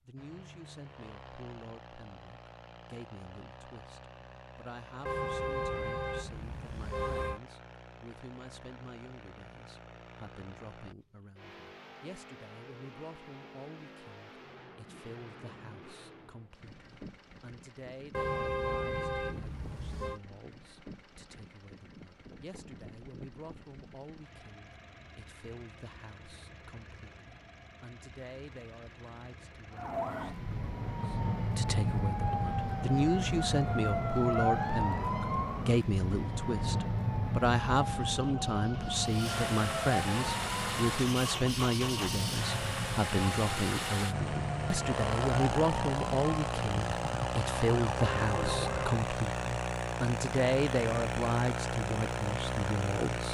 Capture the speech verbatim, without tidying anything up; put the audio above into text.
The news you sent me of poor Lord Pembroke gave me a little twist, but I have for some time perceived that my friends, with whom I spent my younger days, have been dropping around me. Yesterday, when we brought home all we killed, it filled the house completely, and today they have advised to whitewash the walls to take away the blood. Yesterday, when we brought home all we killed, it filled the house completely, and today they are obliged to whitewash the walls to take away the blood. The news you sent me of poor Lord Pembroke gave me a little twist, but I have for some time perceived that my friends, with whom I spent my younger days, have been dropping around me. Yesterday, when we brought home all we killed, it filled the house completely, and today they are obliged to whitewash the walls